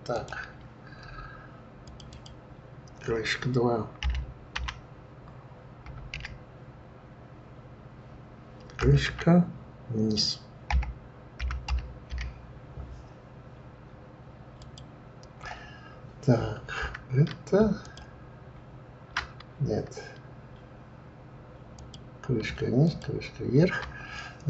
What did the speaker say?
Так. Крышка 2. Крышка вниз. Так, это... Нет. Крышка вниз, крышка вверх.